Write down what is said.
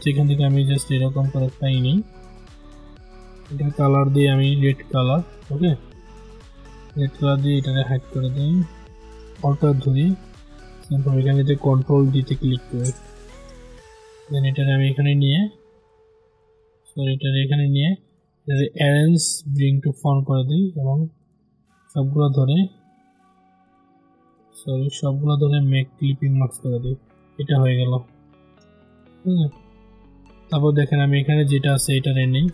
সেখান থেকে আমি জাস্ট এরকম করে তাই নেই, এটা কালার দিয়ে আমি red colour, okay red colour দিয়ে এটাকে হাইড করে দিই, অল্টার ধরি, তারপর এখানে যে কন্ট্রোল দিতে ক্লিক করি, দেন এটাকে আমি এখানে নিয়ে এটাকে অ্যারেঞ্জ ব্রিং টু ফ্রন্ট করে দিই এবং সবগুলো ধরে মেক ক্লিপিং মার্কস করে দিই। এটা হয়ে গেল। তারপর দেখেন আমি এখানে যেটা আছে এটা নেই,